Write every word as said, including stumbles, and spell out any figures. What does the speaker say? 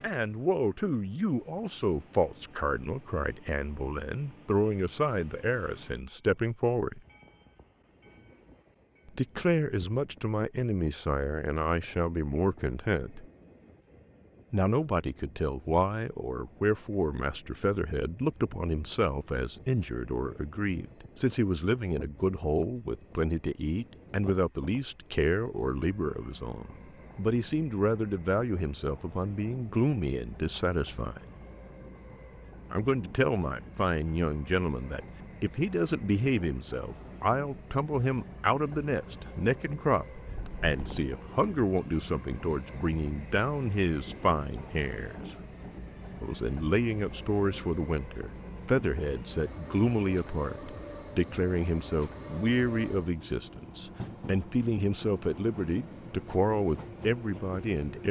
"And woe to you also, false cardinal!" cried Anne Boleyn, throwing aside the arras and stepping forward. "Declare as much to my enemies, sire, and I shall be more content." Now nobody could tell why or wherefore Master Featherhead looked upon himself as injured or aggrieved, since he was living in a good hole with plenty to eat, and without the least care or labor of his own. But he seemed rather to value himself upon being gloomy and dissatisfied. "I'm going to tell my fine young gentleman that if he doesn't behave himself, I'll tumble him out of the nest, neck and crop, and see if hunger won't do something towards bringing down his fine hairs." And laying up stores for the winter, Featherhead sat gloomily apart, declaring himself weary of existence, and feeling himself at liberty to quarrel with everybody and